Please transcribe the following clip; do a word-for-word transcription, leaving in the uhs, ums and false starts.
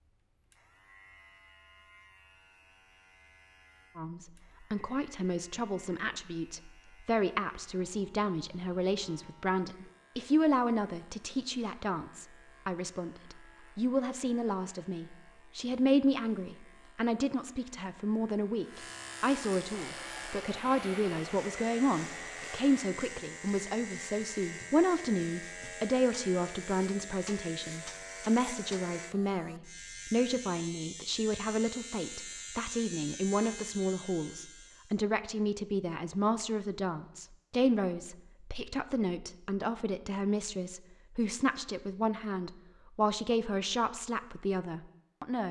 And quite her most troublesome attribute, very apt to receive damage in her relations with Brandon. "If you allow another to teach you that dance," I responded, "you will have seen the last of me." She had made me angry, and I did not speak to her for more than a week. I saw it all, but could hardly realise what was going on. It came so quickly and was over so soon. One afternoon, a day or two after Brandon's presentation, a message arrived from Mary, notifying me that she would have a little fete that evening in one of the smaller halls, and directing me to be there as master of the dance. Jane rose, picked up the note, and offered it to her mistress, who snatched it with one hand, while she gave her a sharp slap with the other. "No,